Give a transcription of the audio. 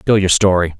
Go your story.